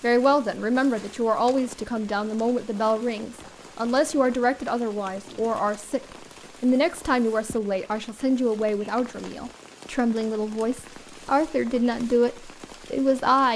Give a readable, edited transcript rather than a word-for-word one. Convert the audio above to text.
Very well then, remember that you are always to come down the moment the bell rings, unless you are directed otherwise, or are sick. And the next time you are so late, I shall send you away without your meal. Trembling little voice. Arthur did not do it. It was I.